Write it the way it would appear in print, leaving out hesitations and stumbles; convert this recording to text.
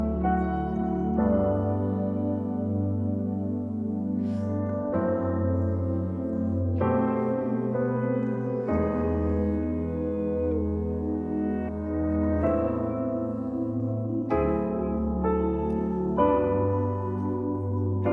(no speech)